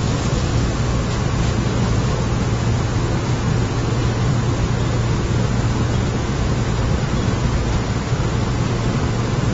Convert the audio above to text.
(no speech)